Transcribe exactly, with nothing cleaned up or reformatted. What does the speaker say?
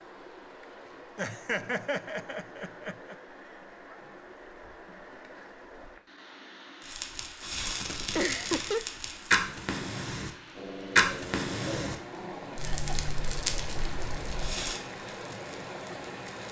(no speech)